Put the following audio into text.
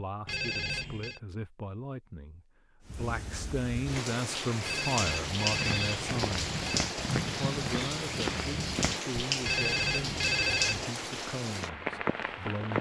blasted and split as if by lightning, black stains as from fire marking their signs, while the ground of their feet strewn with wet and heaps of cones, blown